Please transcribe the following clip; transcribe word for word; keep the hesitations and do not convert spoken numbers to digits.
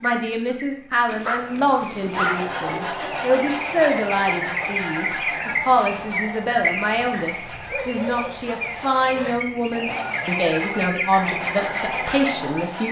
My dear Missus Allen, I long to introduce them. They will be so delighted to see you. The tallest is Isabella, my eldest. Is not she a fine young woman?" Gay was now the object of expectation the few